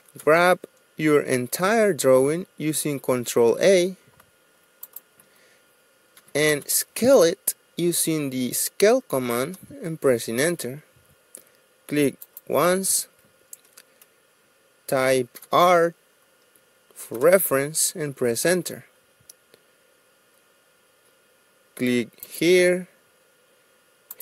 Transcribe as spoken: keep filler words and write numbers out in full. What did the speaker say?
grab your entire drawing using control A and scale it using the scale command and pressing enter. Click once, type R for reference and press enter. Click here,